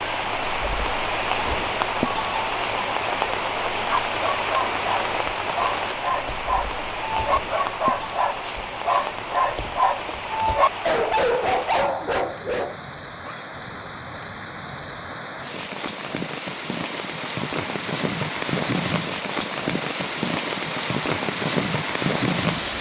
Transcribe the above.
(no speech)